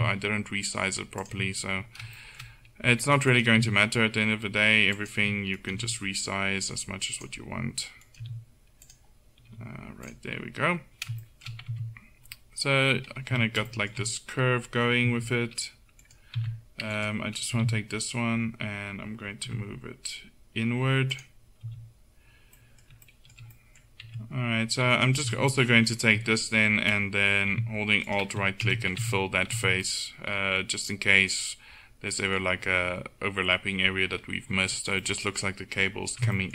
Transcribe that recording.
I didn't resize it properly, so it's not really going to matter at the end of the day. Everything you can just resize as much as what you want. Right, there we go. So I kind of got like this curve going with it. I just want to take this one and I'm going to move it inward. Alright, so I'm just also going to take this then and then holding Alt right click and fill that face, just in case there's ever like a overlapping area that we've missed. So it just looks like the cable's coming